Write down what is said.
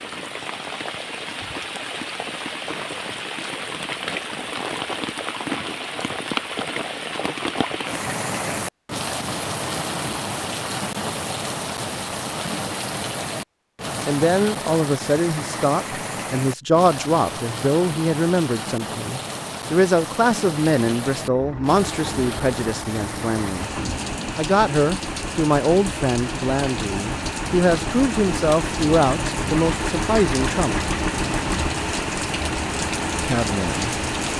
And then, all of a sudden, he stopped, and his jaw dropped as though he had remembered something. There is a class of men in Bristol monstrously prejudiced against Flannery. I got her through my old friend Landry, who has proved himself throughout the most surprising trump. Cabman.